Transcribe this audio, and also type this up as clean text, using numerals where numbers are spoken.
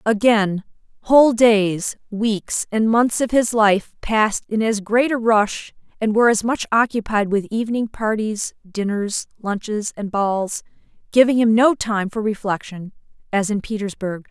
Again, whole days, weeks, and months of his life passed in as great a rush and were as much occupied with evening parties, dinners, lunches, and balls, giving him no time for reflection, as in Petersburg.